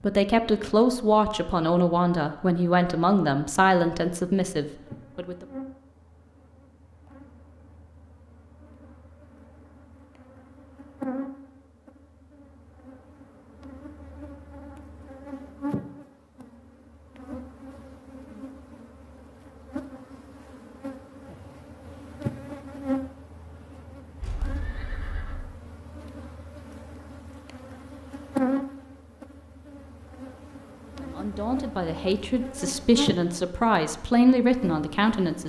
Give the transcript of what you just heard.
But they kept a close watch upon Onawandah when he went among them, silent and submissive, but with the undaunted by the hatred, suspicion, and surprise plainly written on the countenances